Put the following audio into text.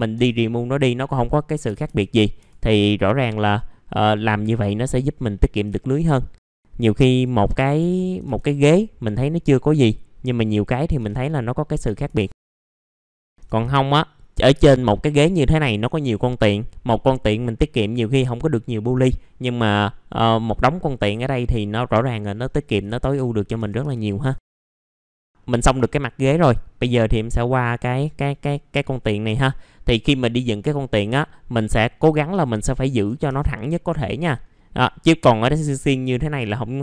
mình đi remove nó đi, nó cũng không có cái sự khác biệt gì. Thì rõ ràng là làm như vậy nó sẽ giúp mình tiết kiệm được lưới hơn. Nhiều khi một cái ghế mình thấy nó chưa có gì, nhưng mà nhiều cái thì mình thấy là nó có cái sự khác biệt. Còn không á, ở trên một cái ghế như thế này nó có nhiều con tiện. Một con tiện mình tiết kiệm nhiều khi không có được nhiều bully, nhưng mà một đống con tiện ở đây thì nó rõ ràng là nó tiết kiệm, nó tối ưu được cho mình rất là nhiều ha. Mình xong được cái mặt ghế rồi, bây giờ thì em sẽ qua cái con tiện này ha. Thì khi mà đi dựng cái con tiện á, mình sẽ cố gắng là mình sẽ phải giữ cho nó thẳng nhất có thể nha. Chứ còn ở đây xiên như thế này là